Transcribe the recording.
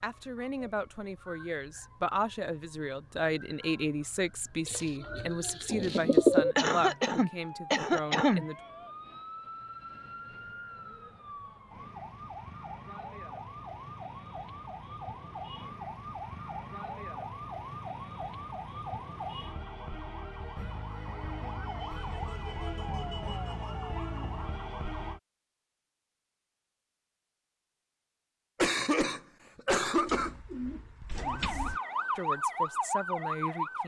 After reigning about 24 years, Baasha of Israel died in 886 BC and was succeeded by his son Elah, who came to the throne in the afterwards forced several Nairi